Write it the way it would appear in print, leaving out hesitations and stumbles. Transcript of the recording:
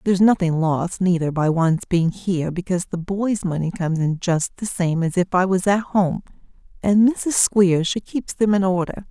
There's nothing lost, neither, by one's being here, because the boys' money comes in just the same as if I was at home, and Mrs. Squeers, she keeps them in order.